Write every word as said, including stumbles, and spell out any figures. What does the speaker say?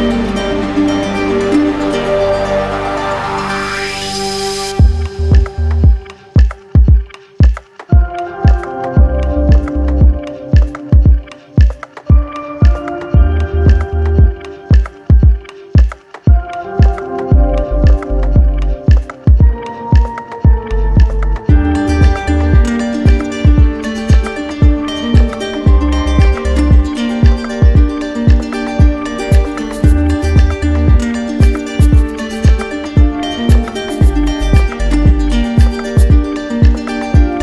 (no speech)